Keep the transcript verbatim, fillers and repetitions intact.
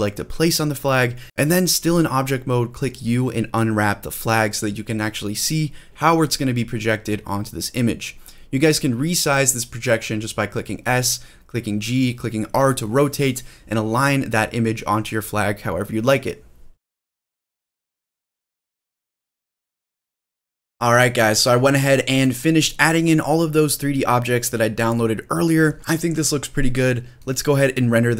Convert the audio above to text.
like to place on the flag, and then still in object mode, click U and unwrap the flag so that you can actually see how it's going to be projected onto this image. You guys can resize this projection just by clicking S, clicking G, clicking R to rotate and align that image onto your flag however you'd like it. Alright guys, so I went ahead and finished adding in all of those three D objects that I downloaded earlier. I think this looks pretty good. Let's go ahead and render them